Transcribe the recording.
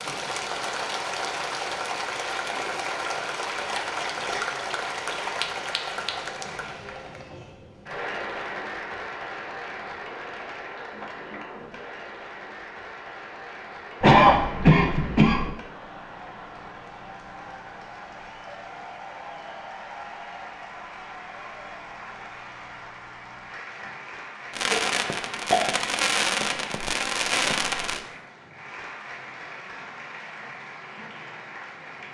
(no speech)